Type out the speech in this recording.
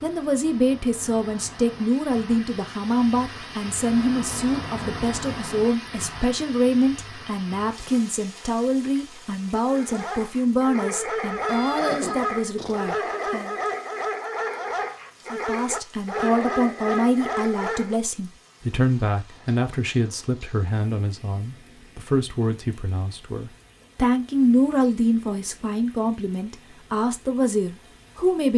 Then the wazir bade his servants take Nur al-Din to the hammam bath and send him a suit of the best of his own, a special raiment and napkins and towelry and bowls and perfume burners and all else that was required. And he passed and called upon Almighty Allah to bless him. He turned back, and after she had slipped her hand on his arm, the first words he pronounced were, thanking Nur al-Din for his fine compliment, asked the wazir, "Who may be